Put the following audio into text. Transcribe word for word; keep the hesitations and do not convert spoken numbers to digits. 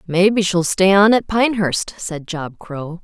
"Maybe she'll stay on at Pinehurst," said Job Crow.